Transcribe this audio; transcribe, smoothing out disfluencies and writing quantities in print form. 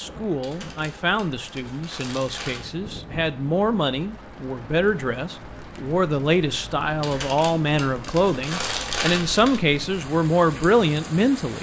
school, I found the students, in most cases, had more money, were better dressed, wore the latest style of all manner of clothing, and in some cases were more brilliant mentally.